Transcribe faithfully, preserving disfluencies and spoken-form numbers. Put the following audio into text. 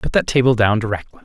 put that table down directly.